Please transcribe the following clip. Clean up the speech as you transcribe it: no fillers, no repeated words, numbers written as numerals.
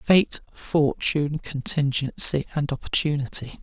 fate, fortune, contingency and opportunity.